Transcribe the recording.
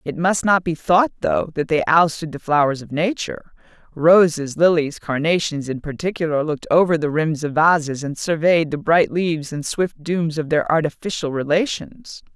It must not be thought, though, that they ousted the flowers of nature. Roses, lilies, carnations in particular looked over the rims of vases and surveyed the bright leaves and swift dooms of their artificial relations.